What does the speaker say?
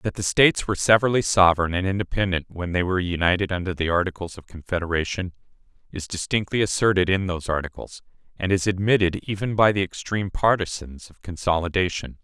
that the states were severally sovereign and independent when they were united under the Articles of Confederation is distinctly asserted in those articles, and is admitted even by the extreme partisans of consolidation.